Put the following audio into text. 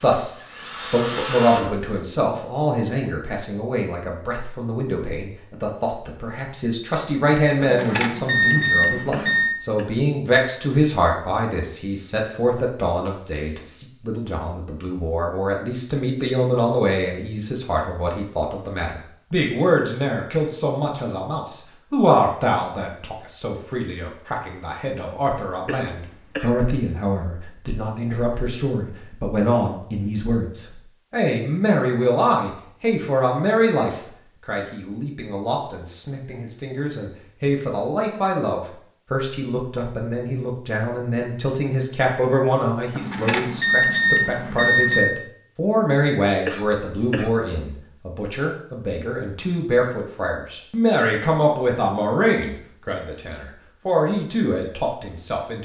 Thus spoke the Robin Hood to himself, all his anger passing away like a breath from the window-pane at the thought that perhaps his trusty right-hand man was in some danger of his life. So, being vexed to his heart by this, he set forth at dawn of day to seek Little John with the Blue Boar, or at least to meet the yeoman on the way and ease his heart of what he thought of the matter. Big words ne'er killed so much as a mouse. Who art thou that talkest so freely of cracking the head of Arthur on land? Dorothea, however, did not interrupt her story, but went on in these words. Hey, marry will I, hey for a merry life, cried he, leaping aloft and snapping his fingers, and hey for the life I love. First he looked up, and then he looked down, and then, tilting his cap over one eye, he slowly scratched the back part of his head. 4 merry wags were at the Blue Boar Inn, a butcher, a baker, and 2 barefoot friars. Marry come up with a murrain, cried the tanner, for he too had talked himself into